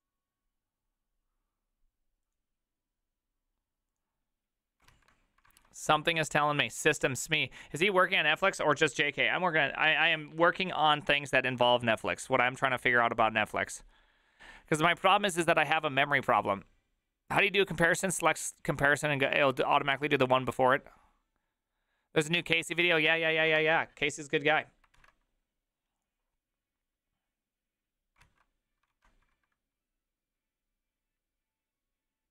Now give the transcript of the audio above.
Something is telling me. System Smee. Is he working on Netflix or just JK? I am working on things that involve Netflix. What I'm trying to figure out about Netflix. Because my problem is that I have a memory problem. How do you do a comparison? Select comparison and it'll automatically do the one before it. There's a new Casey video. Yeah. Casey's a good guy.